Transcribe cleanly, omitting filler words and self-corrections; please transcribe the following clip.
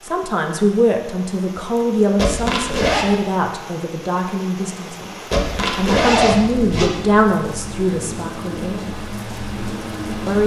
Sometimes we worked until the cold yellow sunset faded out over the darkening distances, and the hunter's moon looked down on us through the sparkling air.